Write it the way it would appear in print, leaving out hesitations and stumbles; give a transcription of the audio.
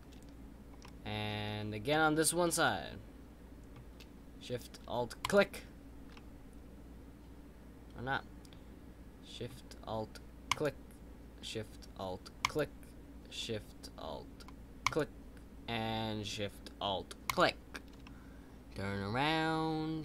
And again on this one side. Shift, Alt, click. Or not. Shift, Alt, click. Shift, Alt, click. Shift, Alt, click. And Shift, Alt, click. Turn around.